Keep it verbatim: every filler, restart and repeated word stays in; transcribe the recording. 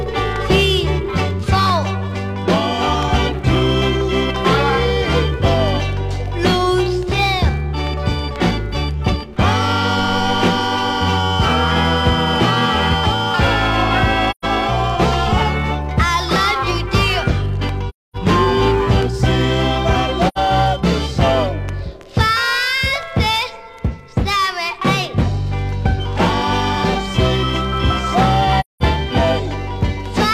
(no speech)